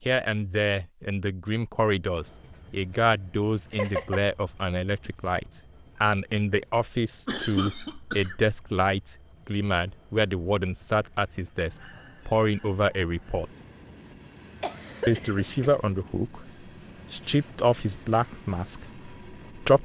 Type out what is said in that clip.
Here and there in the grim corridors, a guard dozed in the glare of an electric light. And in the office too, a desk light glimmered where the warden sat at his desk, poring over a report. Placed the receiver on the hook, stripped off his black mask, dropped